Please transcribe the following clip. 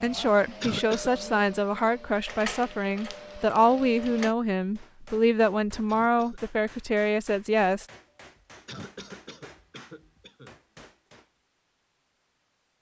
In short, he shows such signs of a heart crushed by suffering, that all we who know him believe that when tomorrow the fair Quiteria says yes,